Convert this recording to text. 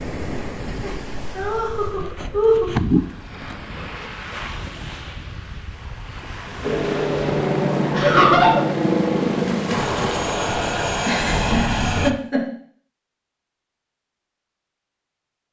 (no speech)